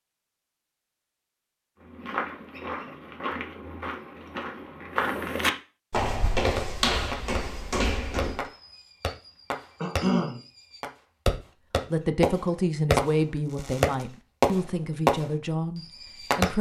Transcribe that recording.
Let the difficulties in his way be what they might. You will think of each other, John, and